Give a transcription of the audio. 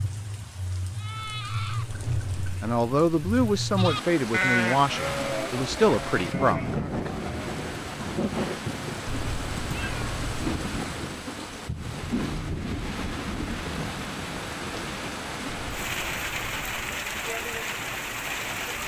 And although the blue was somewhat faded with me washing, it was still a pretty frock.